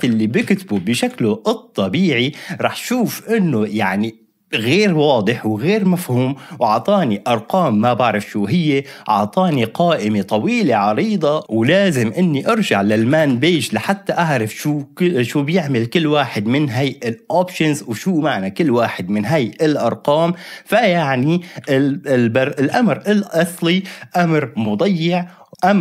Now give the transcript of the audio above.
اللي بكتبه بشكله الطبيعي رح شوف انه يعني غير واضح وغير مفهوم، وعطاني أرقام ما بعرف شو هي، عطاني قائمة طويلة عريضة، ولازم إني أرجع للمان بيج لحتى أعرف شو بيعمل كل واحد من هاي الأوبشنز وشو معنى كل واحد من هاي الأرقام. فيعني الأمر الأصلي أمر مضيع،